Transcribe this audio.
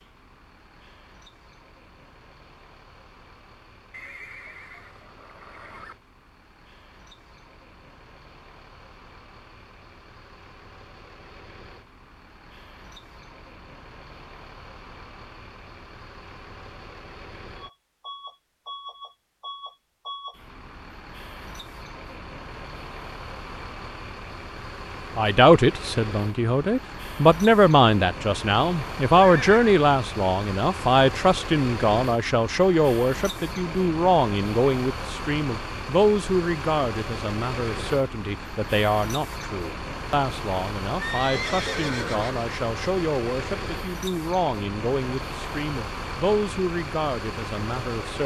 I doubt it, said Don Quixote, but never mind that just now. If our journey lasts long enough, I trust in God I shall show your worship that you do wrong in going with the stream of those who regard it as a matter of certainty that they are not true. Last long enough, I trust in God I shall show your worship that you do wrong in going with the stream of those who regard it as a matter of certainty.